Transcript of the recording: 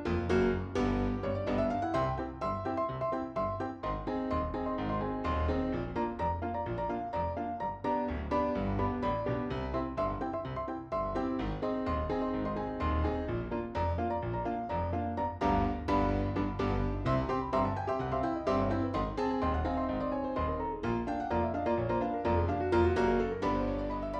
(no speech)